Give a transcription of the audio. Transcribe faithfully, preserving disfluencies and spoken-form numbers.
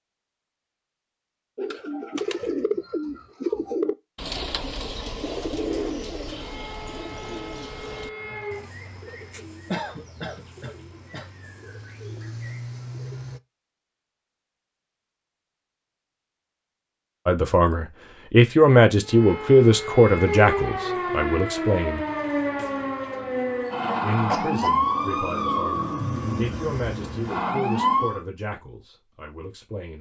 replied the farmer. "If your majesty will clear this court of the jackals, I will explain." "In prison," replied the farmer. "If your majesty will clear this court of the jackals, I will explain."